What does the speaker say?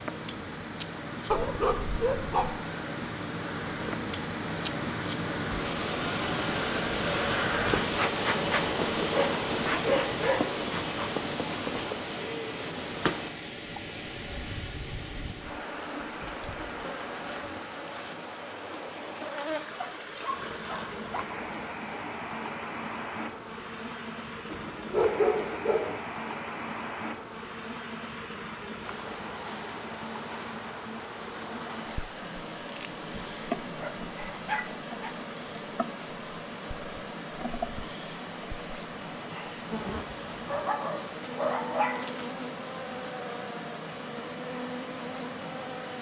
(no speech)